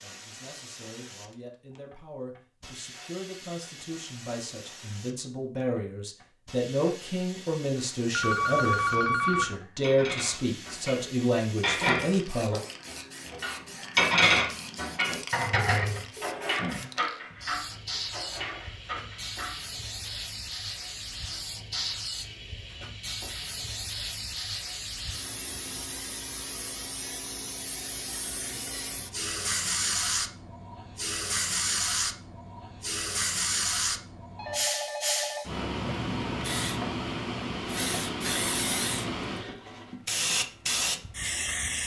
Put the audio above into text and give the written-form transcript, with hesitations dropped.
as is necessary while yet in their power to secure the Constitution by such invincible barriers that no king or minister should ever for the future dare to speak such a language to any parliament.